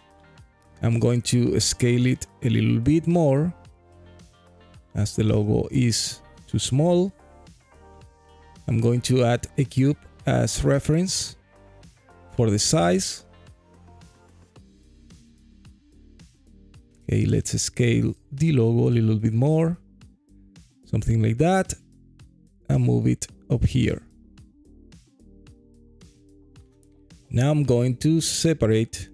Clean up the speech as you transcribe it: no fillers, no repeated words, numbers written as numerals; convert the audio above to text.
I'm going to scale it a little bit more as the logo is too small. I'm going to add a cube as reference for the size. Okay, let's scale the logo a little bit more, something like that, and move it up here. Now I'm going to separate